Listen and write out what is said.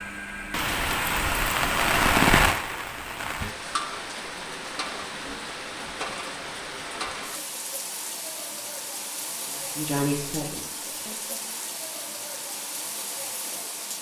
Johnny's place.